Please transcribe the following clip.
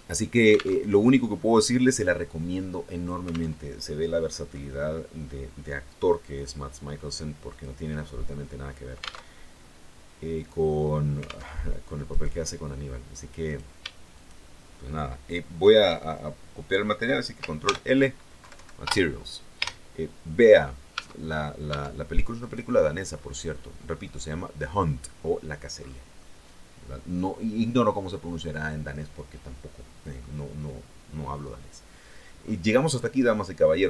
Así que lo único que puedo decirles, se la recomiendo enormemente. Se ve la versatilidad de actor que es Mads Mikkelsen, porque no tienen absolutamente nada que ver con el papel que hace con Aníbal. Así que, pues nada, voy a copiar el material, así que control L, Materials. Vea la película, es una película danesa, por cierto. Repito, se llama The Hunt o La Cacería. No, ignoro cómo se pronunciará en danés porque tampoco no hablo danés. Y llegamos hasta aquí, damas y caballeros.